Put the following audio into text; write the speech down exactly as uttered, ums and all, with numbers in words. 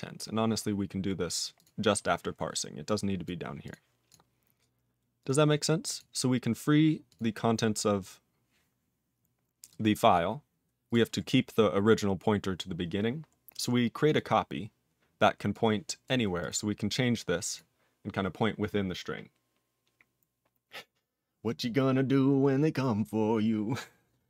tens. And honestly, we can do this just after parsing. It doesn't need to be down here. Does that make sense? So we can free the contents of the file. We have to keep the original pointer to the beginning. So we create a copy that can point anywhere. So we can change this and kind of point within the string. What you gonna do when they come for you?